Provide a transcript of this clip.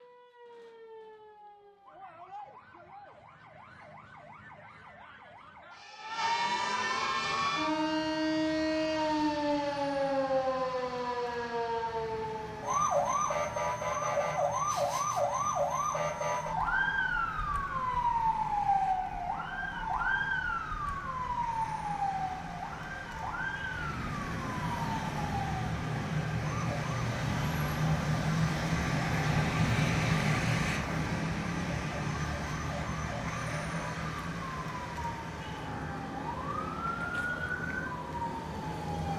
(no speech)